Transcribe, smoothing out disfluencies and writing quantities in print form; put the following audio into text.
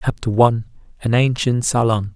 Chapter 1. An Ancient Salon.